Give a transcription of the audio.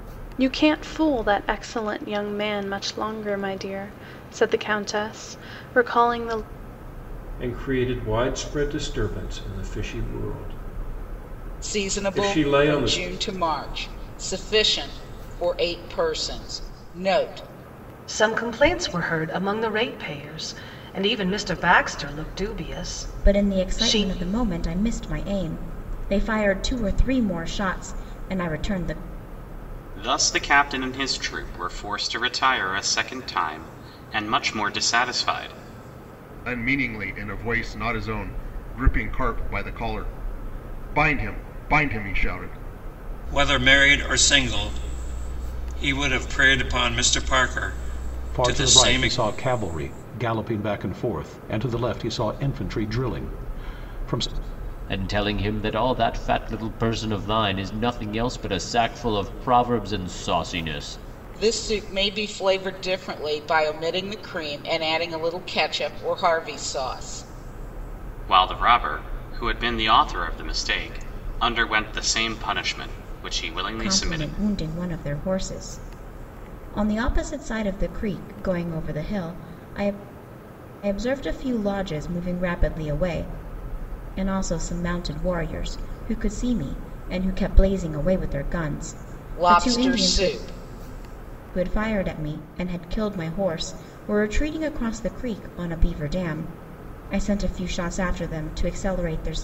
"You can't fool that excellent young man much longer, my dear," said the Countess, recalling the and created widespread disturbance in the fishy world. Seasonable from June to March. Sufficient for 8 persons. Note: some complaints were heard among the ratepayers, and even Mr. Baxter looked dubious. But in the excitement of the moment, I missed my aim. They fired 2 or 3 more shots, and I returned the... Thus the captain and his troop were forced to retire a second time, and much more dissatisfied. Unmeaningly, in a voice not his own, gripping Carp by the collar. Bind him, he shouted. Whether married or single, he would have preyed upon Mr. Parker. Far to the right he saw cavalry galloping back and forth, and to the left he saw infantry drilling. And telling him that all that fat little person of thine is nothing else but a sack full of proverbs and sauciness. This soup may be flavored differently by omitting the cream and adding a little ketchup or Harvey's sauce. While the robber, who had been the author of the mistake, underwent the same punishment, which he willingly submitted. Wounding one of their horses. On the opposite side of the creek, going over the hill, I observed a few lodges moving rapidly away, and also some mounted warriors who could see me and who kept blazing away with their guns. Lobster soup. Who had fired at me and had killed my horse were retreating across the creek on a beaver dam. I sent a few shots after them to accelerate their